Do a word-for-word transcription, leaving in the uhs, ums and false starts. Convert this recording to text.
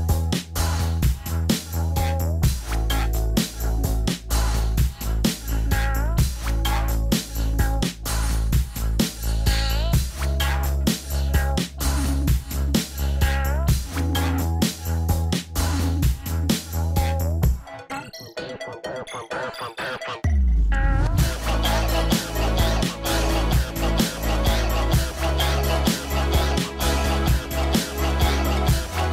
(no speech)